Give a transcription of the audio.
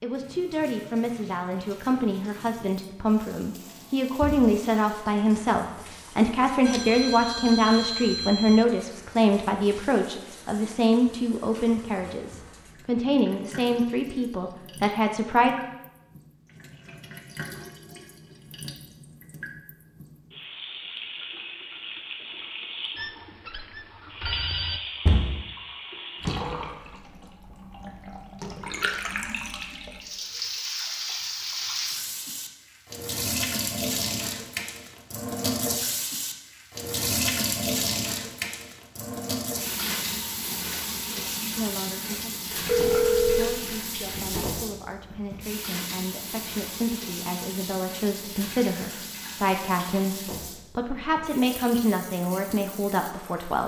It was too dirty for Mrs. Allen to accompany her husband to the pump room. He accordingly set off by himself, and Catherine had barely watched him down the street when her notice was claimed by the approach of the same 2 open carriages, containing the same 3 people that had surprised. Penetration and affectionate sympathy as Isabella chose to consider her, sighed Catherine. But perhaps it may come to nothing, or it may hold up before 12.